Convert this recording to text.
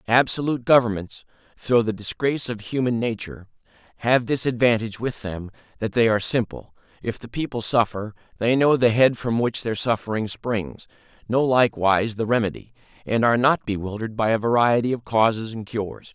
Absolute governments, through the disgrace of human nature, have this advantage with them, that they are simple. If the people suffer, they know the head from which their suffering springs, know likewise the remedy, and are not bewildered by a variety of causes and cures.